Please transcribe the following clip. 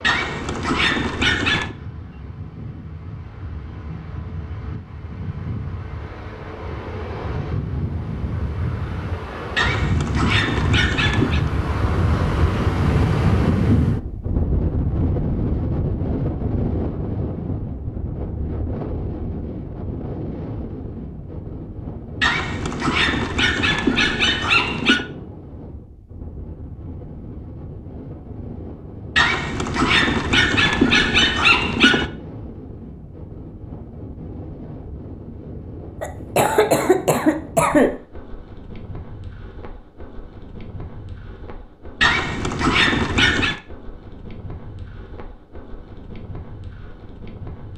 (no speech)